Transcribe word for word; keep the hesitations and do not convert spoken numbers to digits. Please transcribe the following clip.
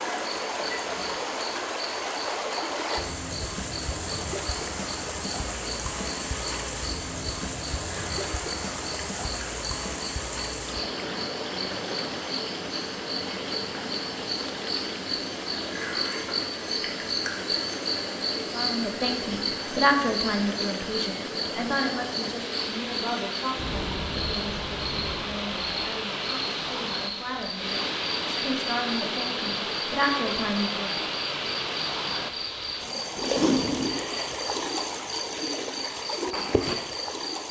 Oh, no, thank you. But after a tiny little impatient, I thought it must be just a mere love of softball that feels that when I was half excited by flattering you. Please, darling, no, thank you. But after a tiny little